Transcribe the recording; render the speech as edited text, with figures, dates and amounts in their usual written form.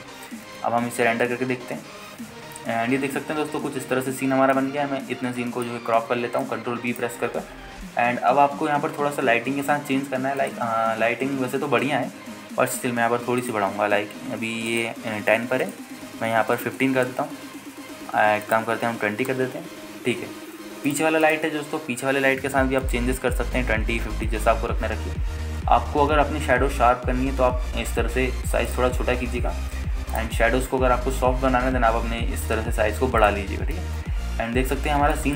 अब हम इसे रेंडर करके देखते हैं एंड ये देख सकते हैं दोस्तों कुछ इस तरह से सीन हमारा बन गया है। मैं इतने सीन को जो है क्रॉप कर लेता हूँ Ctrl+B प्रेस कर एंड अब आपको यहाँ पर थोड़ा सा लाइटिंग के साथ चेंज करना है। लाइटिंग वैसे तो बढ़िया है और स्टिल मैं यहाँ पर थोड़ी सी बढ़ाऊँगा। अभी ये 10 पर है, मैं यहाँ पर 15 कर देता हूँ। एक काम करते हैं हम 20 कर देते हैं, ठीक है। पीछे वाला लाइट है दोस्तों, पीछे वाले लाइट के साथ भी आप चेंजेस कर सकते हैं 20, 50 जैसा आपको रखना रखिए। आपको अगर अपनी शैडो शार्प करनी है तो आप इस तरह से साइज़ थोड़ा छोटा कीजिएगा एंड शेडोज़ को अगर आपको सॉफ्ट बनाना है देन आप अपने इस तरह से साइज़ को बढ़ा लीजिएगा, ठीक है। एंड देख सकते हैं हमारा सीन